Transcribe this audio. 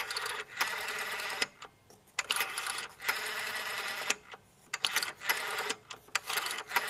(no speech)